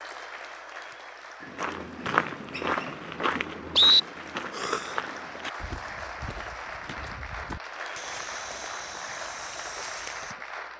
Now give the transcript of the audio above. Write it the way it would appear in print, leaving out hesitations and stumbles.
(no speech)